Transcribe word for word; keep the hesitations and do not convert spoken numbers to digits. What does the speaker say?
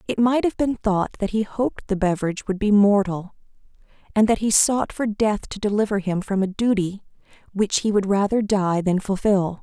It might have been thought that he hoped the beverage would be mortal, and that he sought for death to deliver him from a duty which he would rather die than fulfill.